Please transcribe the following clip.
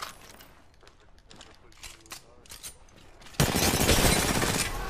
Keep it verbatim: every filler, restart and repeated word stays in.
(no speech)